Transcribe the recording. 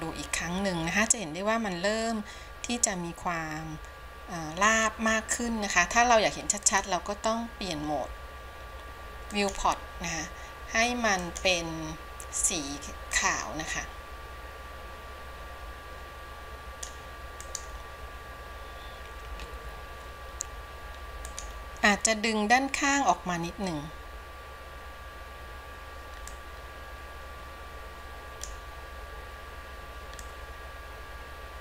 ดูอีกครั้งหนึ่งนะคะจะเห็นได้ว่ามันเริ่มที่จะมีความราบมากขึ้นนะคะถ้าเราอยากเห็นชัดๆเราก็ต้องเปลี่ยนโหมด Viewport นะคะให้มันเป็นสีขาวนะคะอาจจะดึงด้านข้างออกมานิดหนึ่ง